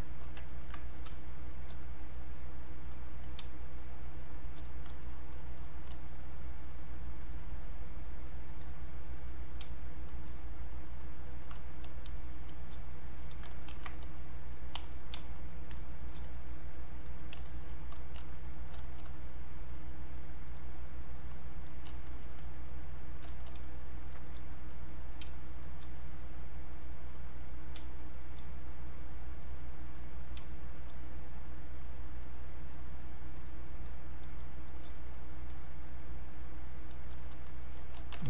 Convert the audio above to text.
(no speech)